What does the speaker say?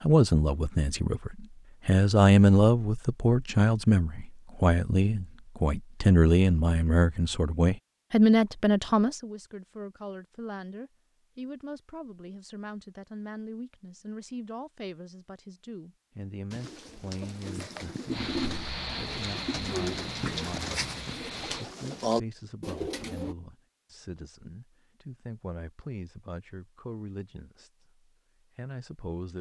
I was in love with Nancy Rufford, as I am in love with the poor child's memory, quietly and quite tenderly in my American sort of way. Had Minette been a Thomas, a whiskered, fur-collared Philander, he would most probably have surmounted that unmanly weakness and received all favors as but his due. And the immense plain all faces above it, and little citizen, to think what I please about your co-religionists. And I suppose that